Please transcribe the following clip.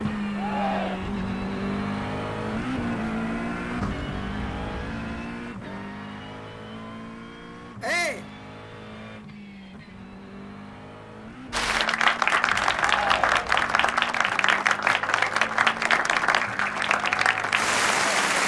(no speech)